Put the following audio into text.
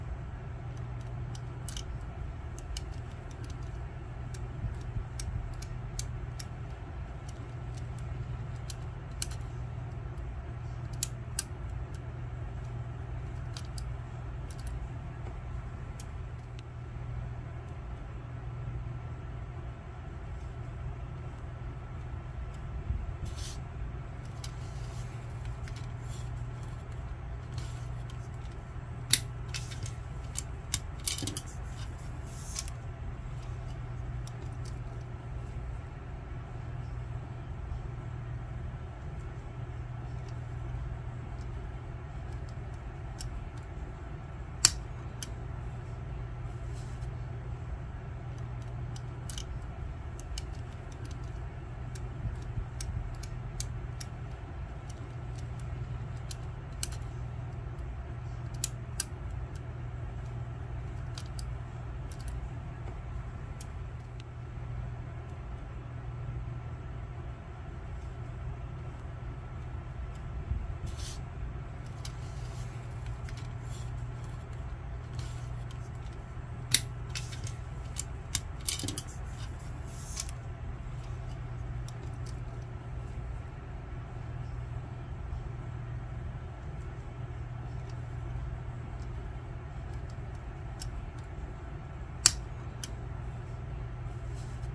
(no speech)